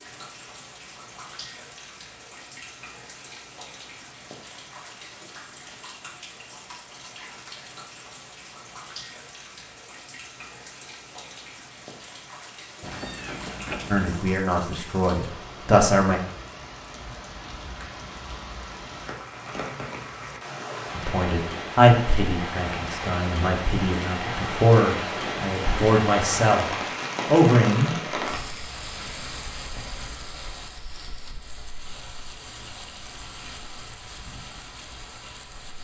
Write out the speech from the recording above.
Only we are not destroyed. Thus are my appointed. I pity Frankenstein, my pity amounted to horror. I abhorred myself. Ovaine,